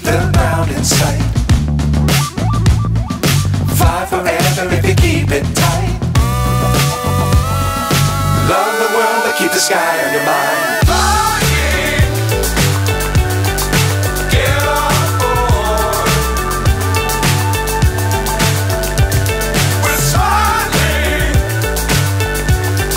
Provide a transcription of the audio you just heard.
the ground in sight. 5 forever if you keep it tight. Love the world but keep the sky on your mind.